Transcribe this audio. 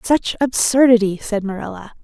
Such absurdity, said Marilla.